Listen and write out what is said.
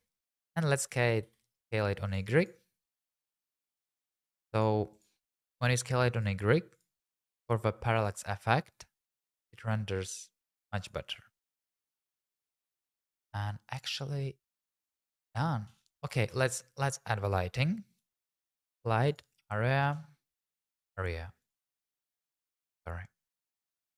And let's scale it on Y. So when you scale it on Y, for the parallax effect, it renders much better. And actually done. Okay, let's add the lighting. Light area. Sorry.